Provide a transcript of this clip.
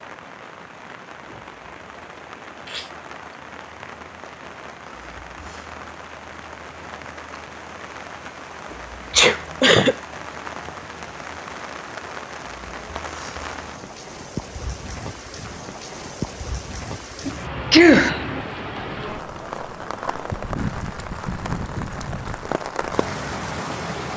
(no speech)